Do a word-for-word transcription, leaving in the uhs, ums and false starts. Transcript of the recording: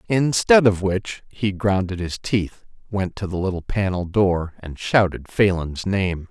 instead of which he grounded his teeth, went to the little panel door, and shouted Phelan's name.